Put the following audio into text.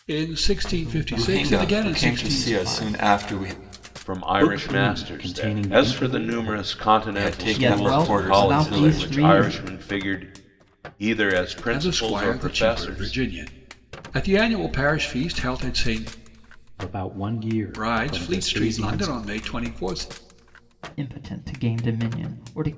In 1656, and again in 1665. Came to see us soon after we from Irish masters. As for the numerous continental schools in which Irishmen figured either as principals or professors. Virginia. At the annual parish feast held at St. About 1 year. Bride's, Fleet Street, London on May 24th. Impotent to gain dominion or to